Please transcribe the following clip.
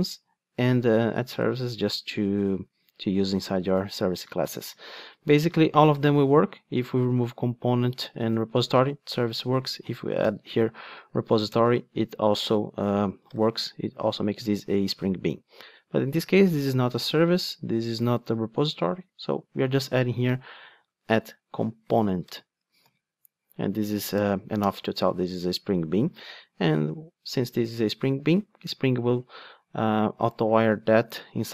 and add services just to use inside your service classes. Basically all of them will work. If we remove component and repository, service works. If we add here repository, it also works. It also makes this a Spring Bean. But in this case, this is not a service, this is not a repository, so we are just adding here add component, and this is enough to tell this is a Spring Bean. And since this is a Spring Bean, Spring will auto-wire that inside